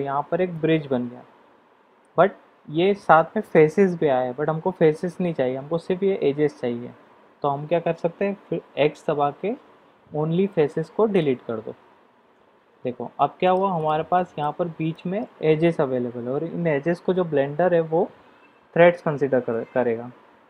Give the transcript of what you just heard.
यहाँ पर एक ब्रिज बन गया, बट ये साथ में फेसेस भी आए, बट हमको फेसेस नहीं चाहिए, हमको सिर्फ ये एजेस चाहिए। तो हम क्या कर सकते हैं, फिर X दबा के ओनली फेसेस को डिलीट कर दो। देखो अब क्या हुआ, हमारे पास यहाँ पर बीच में एजेस अवेलेबल है और इन एजेस को जो ब्लेंडर है वो थ्रेड्स कंसिडर करेगा।